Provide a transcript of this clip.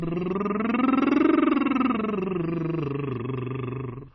(no speech)